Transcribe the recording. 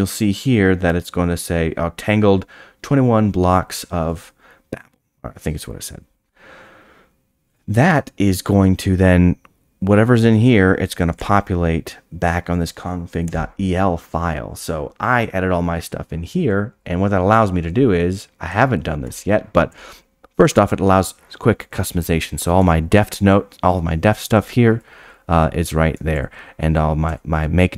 you'll see here that it's going to say tangled 21 blocks of babble. I think it's what it said. That is going to then, whatever's in here, it's going to populate back on this config.el file. So I edit all my stuff in here, and what that allows me to do is, I haven't done this yet, but first off, it allows quick customization. So all my def notes, all of my def stuff here is right there, and all my make